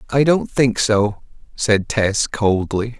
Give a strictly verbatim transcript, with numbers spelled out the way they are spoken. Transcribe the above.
I don't think so, said Tess coldly.